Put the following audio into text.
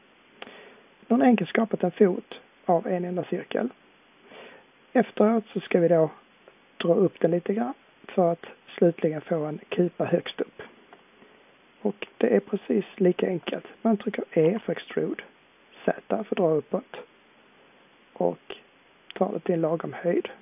Nu har ni enkelt skapat en fot av en enda cirkel. Efteråt så ska vi då dra upp den lite grann för att slutligen få en kupa högst upp. Och det är precis lika enkelt. Man trycker E för extrude, Z för dra uppåt och tar det till en lagom höjd.